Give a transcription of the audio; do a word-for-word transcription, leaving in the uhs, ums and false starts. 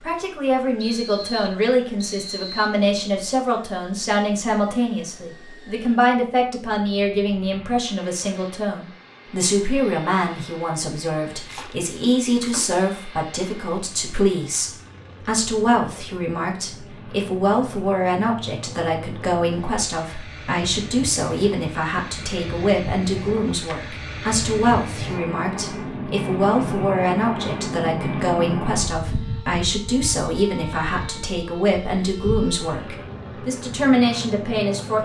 Practically every musical tone really consists of a combination of several tones sounding simultaneously, the combined effect upon the ear giving the impression of a single tone. The superior man, he once observed, is easy to serve but difficult to please. As to wealth, he remarked, if wealth were an object that I could go in quest of, I should do so even if I had to take a whip and do groom's work. As to wealth, he remarked, if wealth were an object that I could go in quest of, I should do so even if I had to take a whip and do groom's work. This determination to paint is forth